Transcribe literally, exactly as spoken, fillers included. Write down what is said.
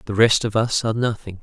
The rest of us are nothing.